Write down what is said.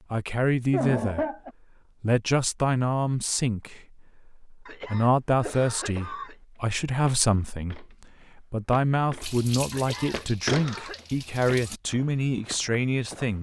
I carry thee thither. Let just thine arm sink. And art thou thirsty? I should have something, but thy mouth would not like it to drink. He carrieth too many extraneous things.